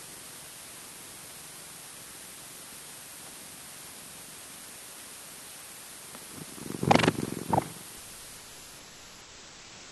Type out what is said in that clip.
(no speech)